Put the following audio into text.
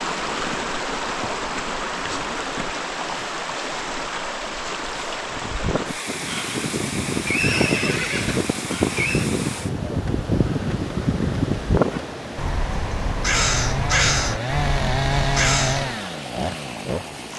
(no speech)